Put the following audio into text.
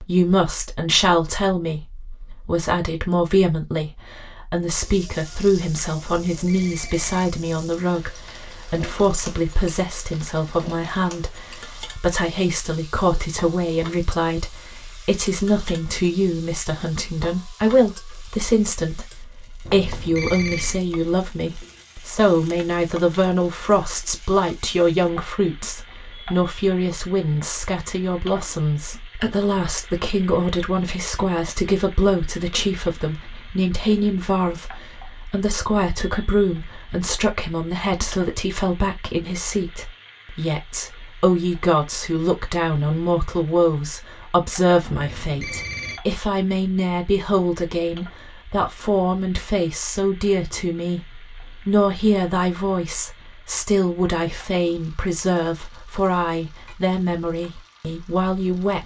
"You must and shall tell me," was added more vehemently, and the speaker threw himself on his knees beside me on the rug, and forcibly possessed himself of my hand, but I hastily caught it away, and replied, "It is nothing to you, Mr. Huntingdon. I will, this instant, if you'll only say you love me. So may neither the vernal frosts blight your young fruits, nor furious winds scatter your blossoms." At the last the king ordered one of his squires to give a blow to the chief of them, named Haynim Vardd, and the squire took a broom and struck him on the head so that he fell back in his seat. Yet, O ye gods who look down on mortal woes, observe my fate. If I may ne'er behold again that form and face so dear to me, nor hear thy voice, still would I fain preserve for aye their memory. While you wept